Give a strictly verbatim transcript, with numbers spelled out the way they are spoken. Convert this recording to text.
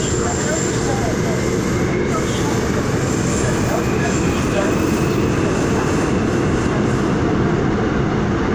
(no speech)